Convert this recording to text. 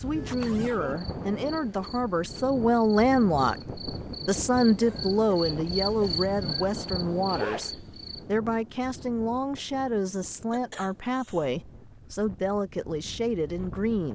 We drew nearer and entered the harbor so well landlocked. The sun dipped low into yellow-red western waters, thereby casting long shadows aslant our pathway, so delicately shaded in green.